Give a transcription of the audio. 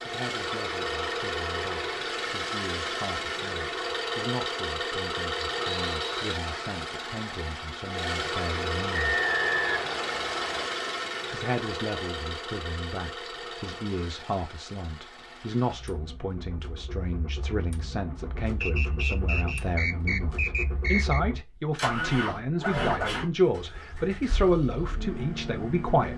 That is not what I was thinking about his view of part of life. His nostrils pointing to his face, giving a sense of temperance and someone was barely near. His head was levelled with quivering back, his ears half aslant, his nostrils pointing to a strange, thrilling scent that came to him from somewhere out there in the moonlight. Inside, you will find 2 lions with wide open jaws, but if you throw a loaf to each, they will be quiet.